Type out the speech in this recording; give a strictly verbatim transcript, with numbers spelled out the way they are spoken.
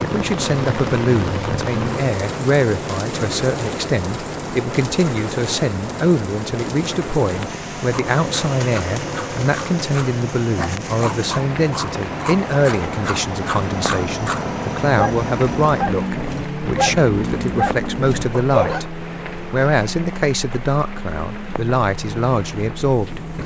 If we should send up a balloon containing air rarefied to a certain extent, it would continue to ascend only until it reached a point where the outside air and that contained in the balloon are of the same density. In earlier conditions of condensation, the cloud will have a bright look, which shows that it reflects most of the light, whereas in the case of the dark cloud, the light is largely absorbed.